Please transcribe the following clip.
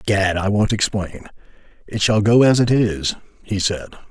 "Gad, I won't explain. It shall go as it is," he said.